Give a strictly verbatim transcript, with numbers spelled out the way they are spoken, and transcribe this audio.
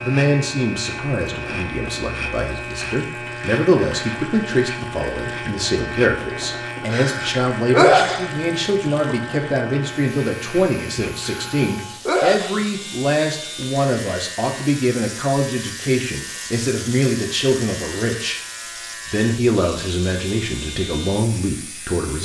The man seemed surprised at the medium selected by his visitor. Nevertheless, he quickly traced the following in the same characters. As for child labor, man, children ought to be kept out of industry until they're twenty instead of sixteen. Every last one of us ought to be given a college education instead of merely the children of the rich. Then he allows his imagination to take a long leap toward a